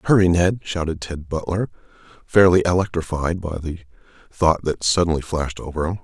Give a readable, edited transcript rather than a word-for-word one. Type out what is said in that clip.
"Hurry, Ned," shouted Ted Butler, fairly electrified by the thought that suddenly flashed over him.